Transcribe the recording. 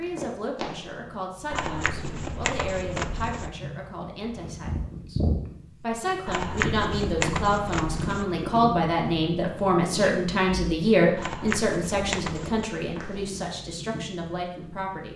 Areas of low pressure are called cyclones, while the areas of high pressure are called anticyclones. By cyclone, we do not mean those cloud funnels commonly called by that name that form at certain times of the year in certain sections of the country and produce such destruction of life and property.